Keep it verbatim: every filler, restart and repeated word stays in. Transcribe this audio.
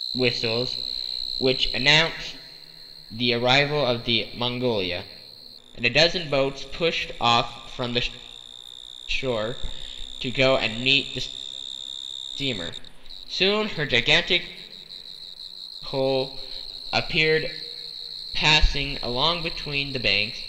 whistles, which announced the arrival of the Mongolia, and a dozen boats pushed off from the sh shore to go and meet the steamer. Soon her gigantic hull appeared passing along between the banks,